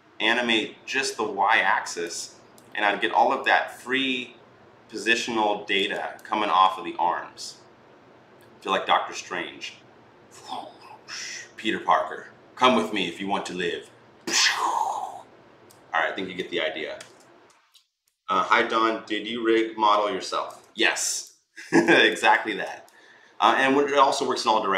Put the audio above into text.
animate just the y-axis, and I'd get all of that free positional data coming off of the arms. I feel like Dr. Strange. Peter Parker, come with me if you want to live. All right, I think you get the idea. Hi Don, did you rig model yourself? Yes, exactly that. And it also works in all directions.